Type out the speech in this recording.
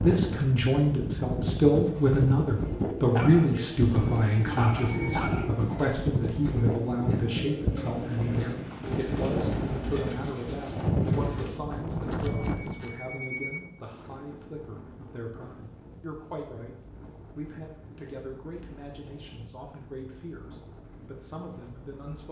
This conjoined itself still with another, the really stupefying consciousness of a question that he would have allowed to shape itself anywhere. It was, for the matter of that, one of the signs that her eyes were having again the high flicker of their prime. "You're quite right. We've had together great imaginations, often great fears, but some of them have been unspoken.